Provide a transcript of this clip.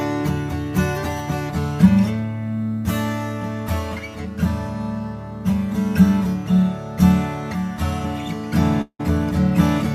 (no speech)